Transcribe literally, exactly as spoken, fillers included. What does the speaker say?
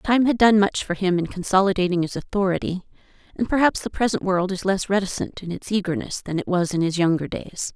Time had done much for him in consolidating his authority, and perhaps the present world is less reticent in its eagerness than it was in his younger days.